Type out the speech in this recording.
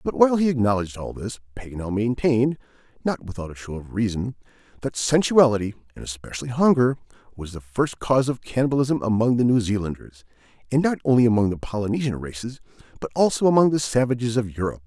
But while he acknowledged all this, Paganel maintained, not without a show of reason, that sensuality, and especially hunger, was the first cause of cannibalism among the New Zealanders, and not only among the Polynesian races, but also among the savages of Europe.